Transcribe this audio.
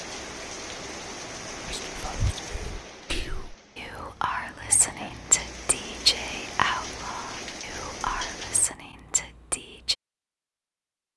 You are listening to DJ Outlaw. You are listening to DJ